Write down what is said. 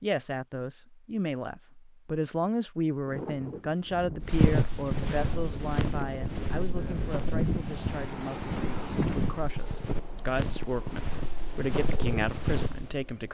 Yes, Athos, you may laugh, but as long as we were within gunshot of the pier or of the vessels lying by it, I was looking for a frightful discharge of musketry which would crush us." "Guise's workmen were to get the king out of prison and take him to